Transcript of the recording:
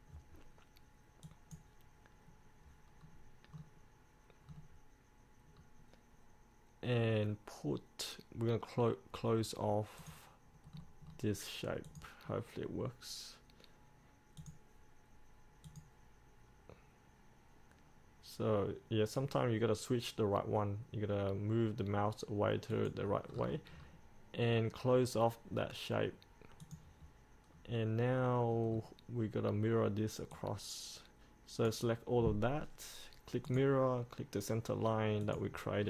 And we're going to close off this shape. Hopefully it works. So yeah, sometimes you gotta switch the right one. You gotta move the mouse away to the right way and close off that shape. And now we gotta mirror this across. So select all of that, click mirror, click the center line that we created.